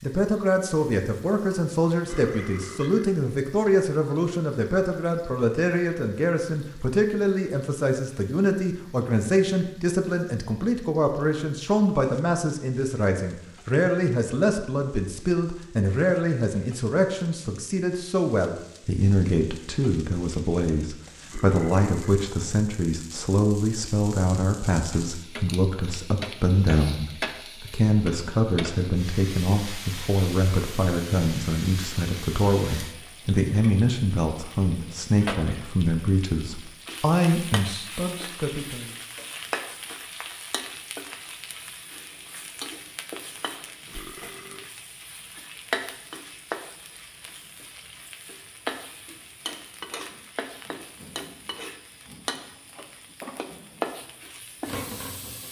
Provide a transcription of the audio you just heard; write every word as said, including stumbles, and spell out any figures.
The Petrograd Soviet of Workers' and Soldiers' Deputies, saluting the victorious revolution of the Petrograd proletariat and garrison, particularly emphasizes the unity, organization, discipline, and complete cooperation shown by the masses in this rising. Rarely has less blood been spilled, and rarely has an insurrection succeeded so well. The inner gate, too, there was ablaze, by the light of which the sentries slowly spelled out our passes and looked us up and down. The canvas covers had been taken off the four rapid-fire guns on each side of the doorway, and the ammunition belts hung snake-like from their breeches. I am Stabs-Captain.